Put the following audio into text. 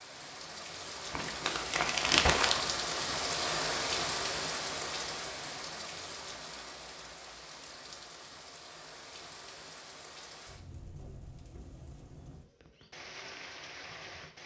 (no speech)